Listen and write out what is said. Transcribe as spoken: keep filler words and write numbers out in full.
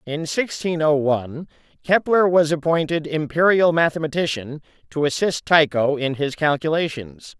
In sixteen oh one, Kepler was appointed imperial mathematician to assist Tycho in his calculations.